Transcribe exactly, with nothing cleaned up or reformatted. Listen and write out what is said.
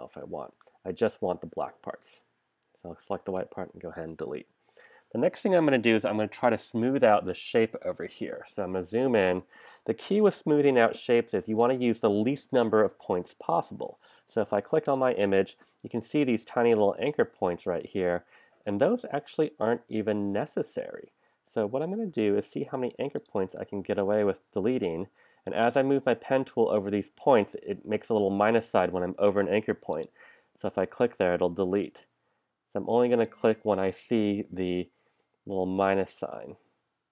if I want. I just want the black parts. So I'll select the white part and go ahead and delete. The next thing I'm going to do is I'm going to try to smooth out the shape over here. So I'm going to zoom in. The key with smoothing out shapes is you want to use the least number of points possible. So if I click on my image, you can see these tiny little anchor points right here, and those actually aren't even necessary. So what I'm going to do is see how many anchor points I can get away with deleting. And as I move my pen tool over these points, it makes a little minus sign when I'm over an anchor point. So if I click there, it'll delete. So I'm only going to click when I see the little minus sign.